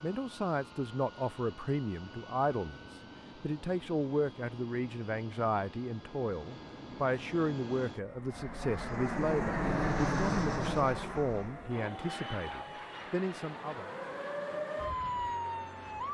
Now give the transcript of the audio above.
Mental science does not offer a premium to idleness, but it takes all work out of the region of anxiety and toil by assuring the worker of the success of his labour, if not in the precise form he anticipated, then in some other.